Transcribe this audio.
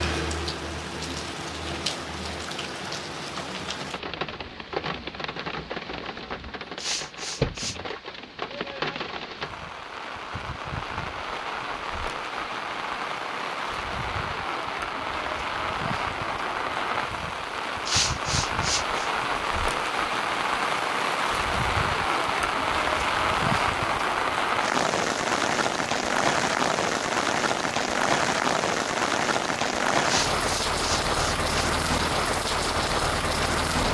(no speech)